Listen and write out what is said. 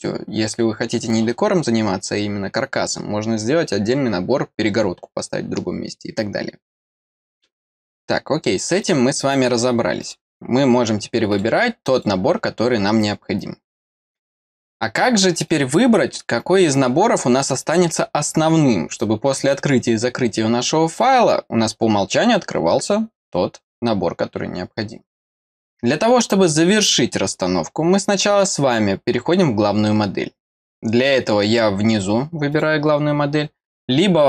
если вы хотите не декором заниматься, а именно каркасом, можно сделать отдельный набор, перегородку поставить в другом месте и так далее. Так, окей, с этим мы с вами разобрались. Мы можем теперь выбирать тот набор, который нам необходим. А как же теперь выбрать, какой из наборов у нас останется основным, чтобы после открытия и закрытия нашего файла у нас по умолчанию открывался тот набор, который необходим? Для того, чтобы завершить расстановку, мы сначала с вами переходим в главную модель. Для этого я внизу выбираю главную модель, либо